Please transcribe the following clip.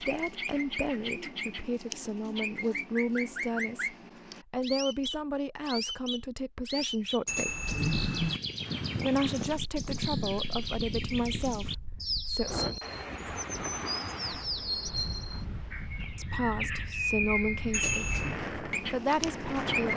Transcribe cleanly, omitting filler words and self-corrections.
Dead and buried, repeated Sir Norman with gloomy sternness. And there will be somebody else coming to take possession shortly. Then I shall just take the trouble of elevating myself. So past Sir Norman Kingsley. But that is partly a